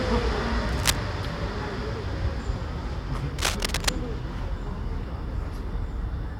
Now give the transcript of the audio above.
(no speech)